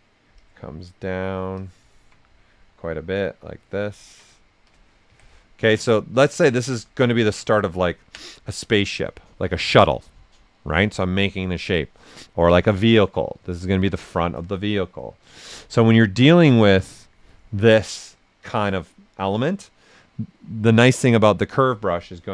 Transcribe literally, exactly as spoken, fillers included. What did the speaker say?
Comes down quite a bit like this. Okay, so let's say this is going to be the start of like a spaceship, like a shuttle, right? So I'm making the shape. Or like a vehicle. This is going to be the front of the vehicle. So when you're dealing with this kind of element, the nice thing about the curve brush is going